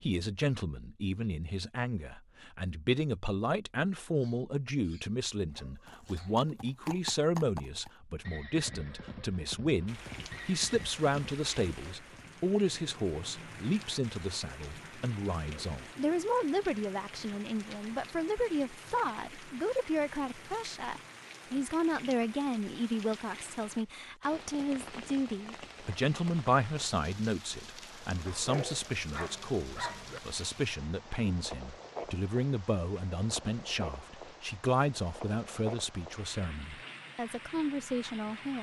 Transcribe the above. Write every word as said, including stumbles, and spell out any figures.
He is a gentleman even in his anger, and bidding a polite and formal adieu to Miss Linton, with one equally ceremonious but more distant to Miss Wynne, he slips round to the stables, orders his horse, leaps into the saddle, and rides on. There is more liberty of action in England, but for liberty of thought, go to bureaucratic Prussia. He's gone out there again, Evie Wilcox tells me, out to his duty. A gentleman by her side notes it, and with some suspicion of its cause, a suspicion that pains him, delivering the bow and unspent shaft, she glides off without further speech or ceremony. As a conversational hand.